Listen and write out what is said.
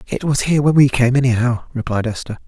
"It was here when we came anyhow," replied Esther.